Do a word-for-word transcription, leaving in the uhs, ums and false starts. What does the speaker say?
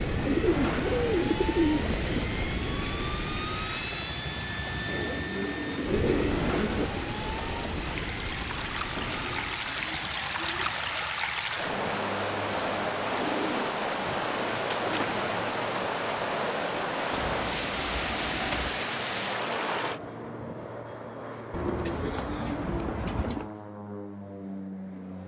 (no speech)